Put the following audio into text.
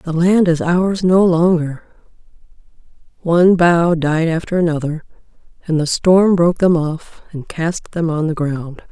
The land is ours no longer. One bough died after another, and the storm broke them off and cast them on the ground.